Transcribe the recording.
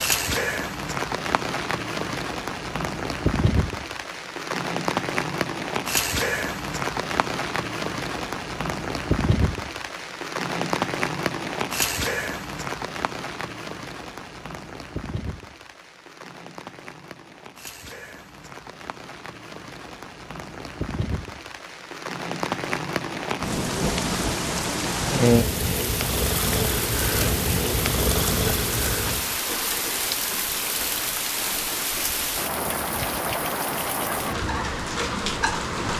(no speech)